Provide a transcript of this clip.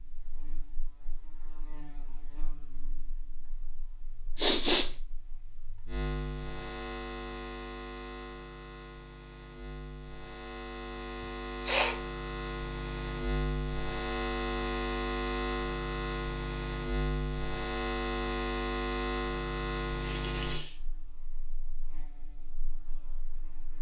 (no speech)